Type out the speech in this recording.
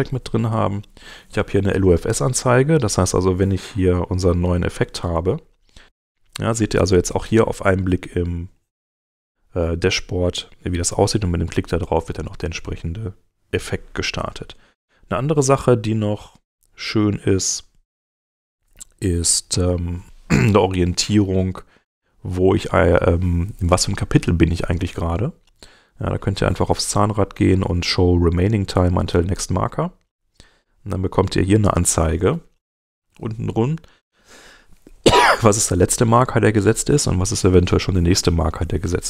mit drin haben. Ich habe hier eine LUFS-Anzeige, das heißt also, wenn ich hier unseren neuen Effekt habe, ja, seht ihr also jetzt auch hier auf einen Blick im Dashboard, wie das aussieht, und mit dem Klick da drauf wird dann auch der entsprechende Effekt gestartet. Eine andere Sache, die noch schön ist eine Orientierung, wo ich, in was für einem Kapitel bin ich eigentlich gerade. Ja, da könnt ihr einfach aufs Zahnrad gehen und Show Remaining Time until Next Marker. Und dann bekommt ihr hier eine Anzeige unten drin. Was ist der letzte Marker, der gesetzt ist, und was ist eventuell schon der nächste Marker, der gesetzt